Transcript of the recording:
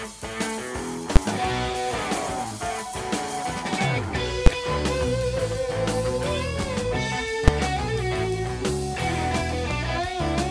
(no speech)